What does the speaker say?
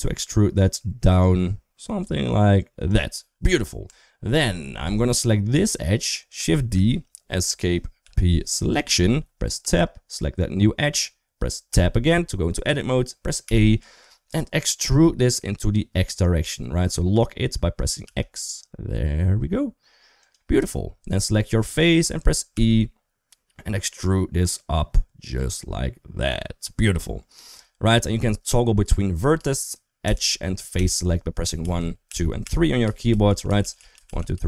to extrude that down something like that. Beautiful. Then I'm gonna select this edge, Shift D, Escape P selection, press Tab, select that new edge, press Tab again to go into edit mode, press A, and extrude this into the X direction, right? So lock it by pressing X. There we go. Beautiful. Then select your face and press E and extrude this up just like that. Beautiful. Right? And you can toggle between vertex, edge, and face select by pressing 1, 2, and 3 on your keyboard, right? 1, 2, 3.